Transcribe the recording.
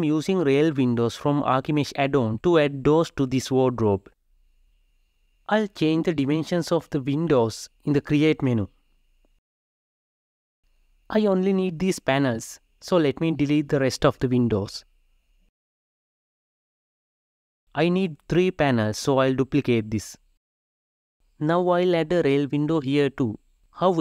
using rail windows from Archimesh add-on to add doors to this wardrobe. I'll change the dimensions of the windows in the Create menu. I only need these panels, so let me delete the rest of the windows. I need 3 panels, so I'll duplicate this. Now I'll add a rail window here too. How